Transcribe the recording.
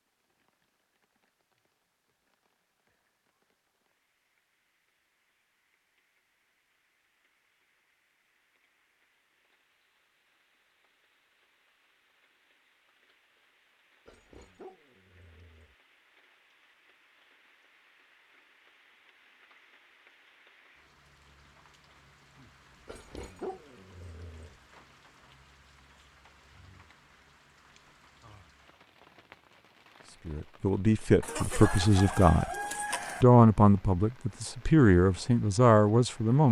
Spirit, it will be fit for the purposes of God. Dawned upon the public that the superior of St. Lazare was for the moment